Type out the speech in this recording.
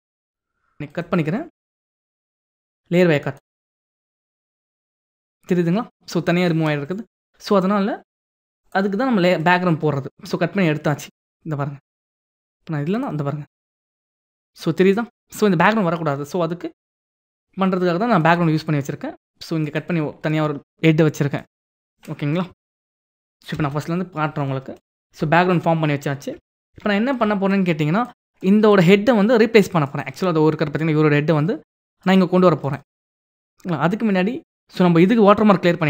Cut பண்ணிக்கிறேன். Layer bye cut தெரியுதுங்களா? So தனியாக ரிமூவ் ஆகிருக்குது. ஸோ அதனால் அதுக்கு தான் நம்ம பேக்ரவுண்ட் போடுறது. ஸோ கட் பண்ணி எடுத்தாச்சு. இந்த பாருங்கள், இப்போ நான் இல்லைன்னா அந்த பாருங்கள். ஸோ தெரியுதா? ஸோ இந்த பேக்ரவுண்ட் வரக்கூடாது. ஸோ அதுக்கு பண்ணுறதுக்காக தான் நான் பேக்ரவுண்ட் யூஸ் பண்ணி வச்சுருக்கேன். ஸோ இங்கே கட் பண்ணி தனியாக ஒரு ஹெட்டை வச்சுருக்கேன். ஓகேங்களா? ஸோ இப்போ நான் ஃபஸ்ட்லேருந்து காட்டுறேன் உங்களுக்கு. ஸோ பேக்ரவுண்ட் ஃபார்ம் பண்ணி வச்சாச்சு. இப்போ நான் என்ன பண்ண போகிறேன்னு கேட்டிங்கன்னா, இந்த ஹெட்டை வந்து ரீப்ளேஸ் பண்ண போகிறேன். ஆக்சுவலாக அது இருக்கிற பார்த்தீங்கன்னா இவரோட ஹெட்டை வந்து நான் இங்கே கொண்டு வர போகிறேன். அதுக்கு முன்னாடி ஸோ நம்ம இதுக்கு வாட்டர் மார்க் கிளியர் பண்ணி